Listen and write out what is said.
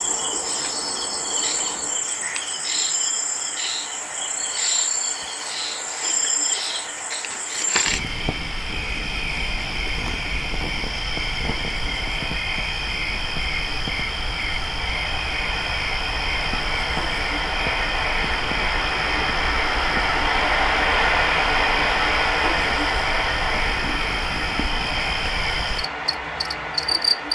(no speech)